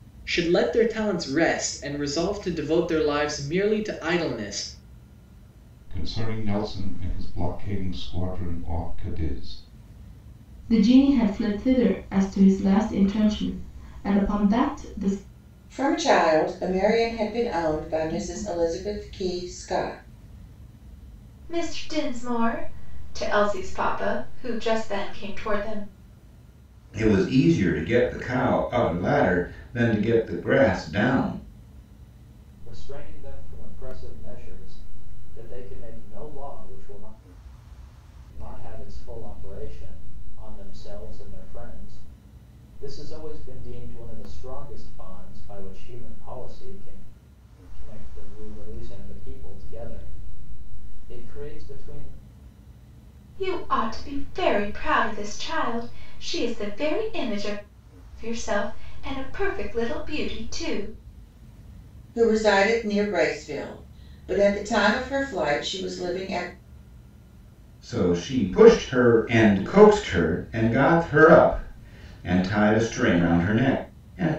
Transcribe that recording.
should let their talents rest and resolve to devote their lives merely to idleness. Concerning Nelson and his blockading squadron off Cadiz. The genie had fled thither as to his last entrenchment, and upon that From a child, the Marian had been owned by Mrs. Elizabeth Key Scott. Mr. Dinsmore, to Elsie's papa, who just then came toward them. It was easier to get the cow up a ladder than to get the grass down. Restraining them from oppressive measures, that they can make no law which will not have its full operation on themselves and their friends. This has always been deemed one of the strongest bonds by which human policy can connect the rulers and the people together. It creates between them. You ought to be very proud of this child. She is the very image of yourself, and a perfect little beauty, too. Who resided near Braceville, but at the time of her flight she was living at... So she pushed her and coaxed her and got her up, and tied a string round her neck, and